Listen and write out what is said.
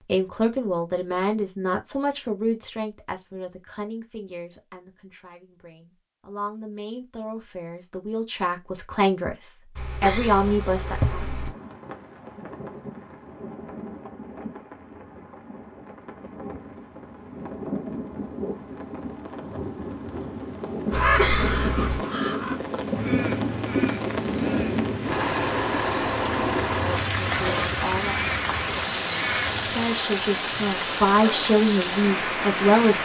In Clerkenwell the demand is not so much for rude strength as for the cunning fingers and the contriving brain. Along the main thoroughfares the wheel track was clangorous. Every omnibus that passed $5 shillings a week, as well as